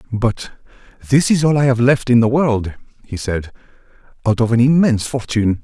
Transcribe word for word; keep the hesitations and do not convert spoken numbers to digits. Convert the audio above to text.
"But this is all I have left in the world," he said, "out of an immense fortune.